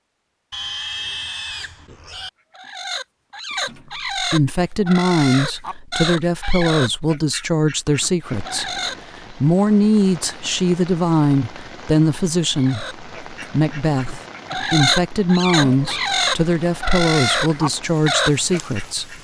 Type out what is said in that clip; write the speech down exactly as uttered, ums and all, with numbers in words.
Infected minds to their deaf pillows will discharge their secrets. More needs she the divine than the physician. Macbeth. Infected minds to their deaf pillows will discharge their secrets.